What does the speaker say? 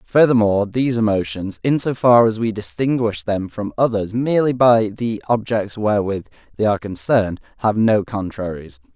Furthermore, these emotions, insofar as we distinguish them from others merely by the objects wherewith they are concerned, have no contraries.